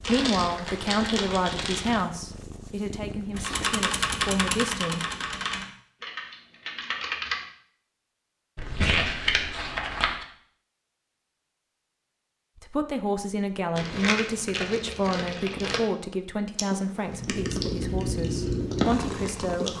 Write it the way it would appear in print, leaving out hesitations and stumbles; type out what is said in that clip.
Meanwhile, the Count had arrived at his house. It had taken him 6 minutes to form the distance. To put their horses in a gallop in order to see the rich foreigner who could afford to give 20,000 francs apiece for his horses. Monte Cristo